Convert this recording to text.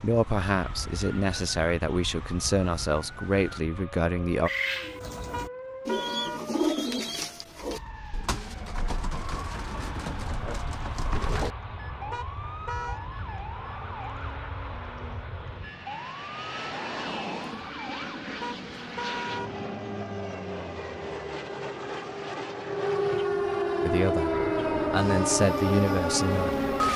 Nor perhaps is it necessary that we should concern ourselves greatly regarding the the other, and then set the universe in order.